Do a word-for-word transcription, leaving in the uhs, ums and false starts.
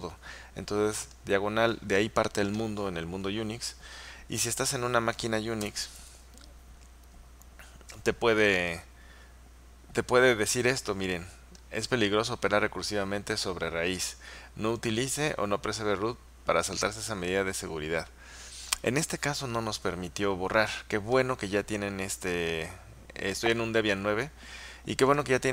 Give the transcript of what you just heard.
Entonces, diagonal, de ahí parte el mundo en el mundo Unix. Y si estás en una máquina Unix, te puede, te puede decir esto, miren, es peligroso operar recursivamente sobre raíz. No utilice o no preserve root para saltarse esa medida de seguridad. En este caso no nos permitió borrar. Qué bueno que ya tienen este... Estoy en un Debian nueve y qué bueno que ya tienen